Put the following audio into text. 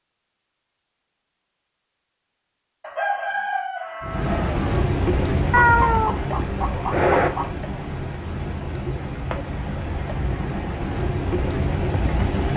(no speech)